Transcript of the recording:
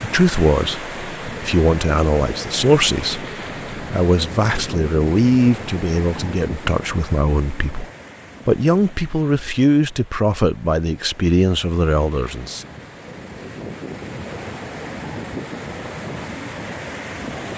Truth was, if you want to analyse the sources, I was vastly relieved to be able to get in touch with my own people. But young people refused to profit by the experience of their elders and